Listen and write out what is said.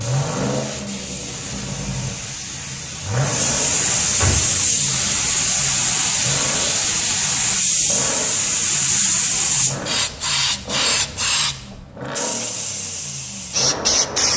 (no speech)